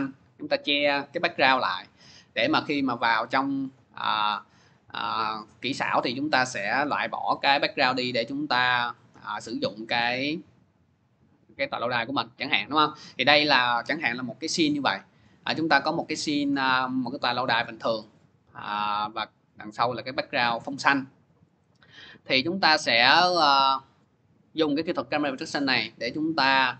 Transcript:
chúng ta che cái background lại để mà khi mà vào trong kỹ xảo thì chúng ta sẽ loại bỏ cái background đi để chúng ta sử dụng cái tọa lâu đài của mình chẳng hạn, đúng không? Thì đây là chẳng hạn là một cái scene như vậy. Chúng ta có một cái scene, một cái tọa lâu đài bình thường và đằng sau là cái background phông xanh. Thì chúng ta sẽ dùng cái kỹ thuật camera projection này để chúng ta